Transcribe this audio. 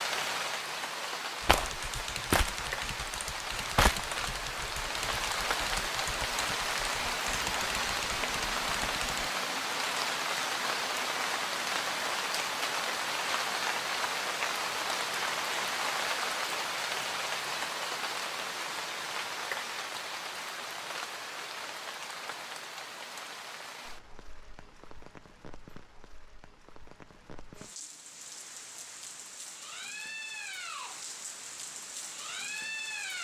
(no speech)